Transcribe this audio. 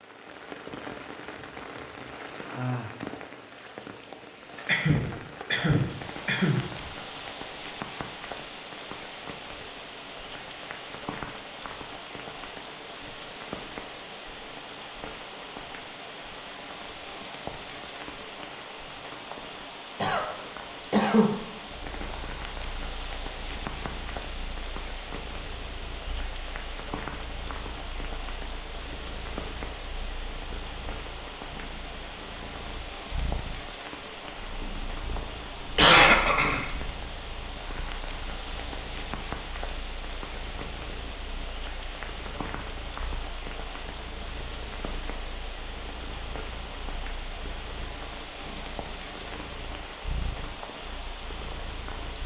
(no speech)